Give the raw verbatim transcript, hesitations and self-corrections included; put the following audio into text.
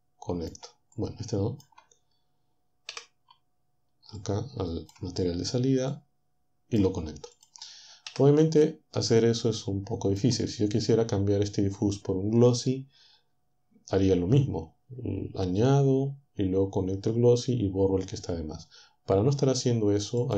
con esto. Bueno, este no. Acá al material de salida y lo conecto. Obviamente hacer eso es un poco difícil. Si yo quisiera cambiar este diffuse por un glossy, haría lo mismo. Añado y luego conecto el glossy y borro el que está de más. Para no estar haciendo eso,